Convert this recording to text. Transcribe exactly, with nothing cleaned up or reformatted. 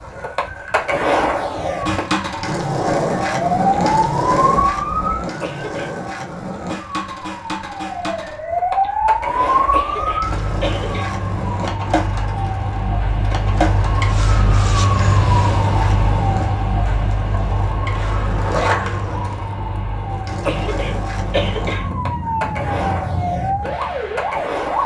(no speech)